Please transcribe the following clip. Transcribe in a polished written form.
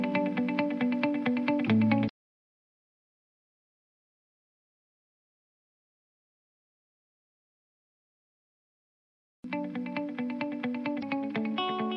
(no speech)